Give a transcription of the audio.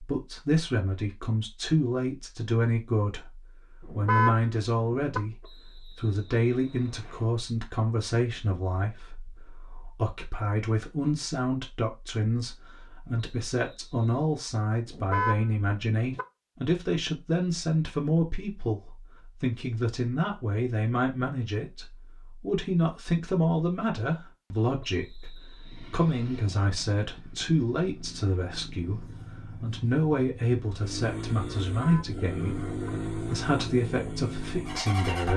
But this remedy comes too late to do any good, when the mind is already, through the daily intercourse and conversation of life, occupied with unsound doctrines and beset on all sides by vain imagination. And if they should then send for more people, thinking that in that way they might manage it, would he not think them all the madder? Logic, coming, as I said, too late to the rescue, and no way able to set matters right again, has had the effect of fixing error